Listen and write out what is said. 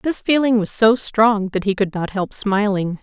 This feeling was so strong that he could not help smiling.